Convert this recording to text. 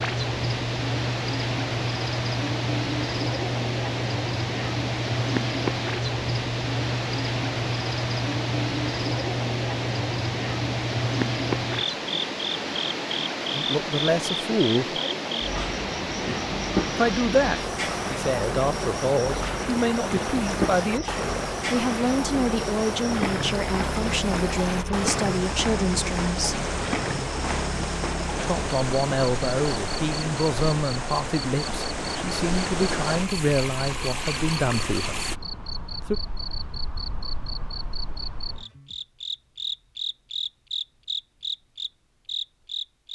Look the less a fool if I do that, he said after a pause. You may not be pleased by the issue. We have learned to know the origin, nature, and function of the dream from the study of children's dreams. Propped on one elbow, with heaving bosom and parted lips, she seemed to be trying to realize what had been done to her.